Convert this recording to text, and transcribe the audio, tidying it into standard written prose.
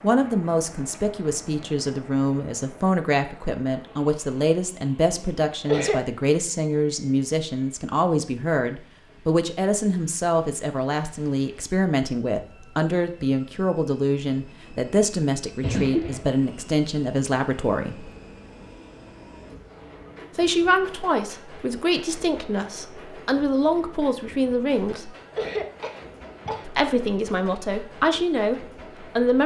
One of the most conspicuous features of the room is the phonograph equipment on which the latest and best productions by the greatest singers and musicians can always be heard, but which Edison himself is everlastingly experimenting with, under the incurable delusion that this domestic retreat is but an extension of his laboratory. So she rang twice, with great distinctness, and with a long pause between the rings. Everything is my motto, as you know, and the